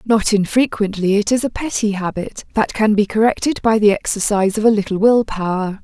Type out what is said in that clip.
Not infrequently it is a petty habit that can be corrected by the exercise of a little willpower.